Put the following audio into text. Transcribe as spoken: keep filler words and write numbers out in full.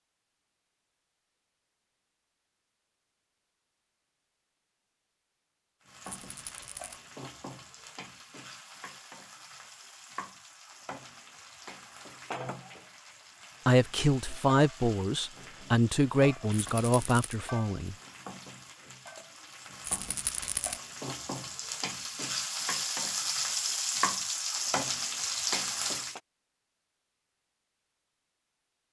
I have killed five boars, and two great ones got off after falling.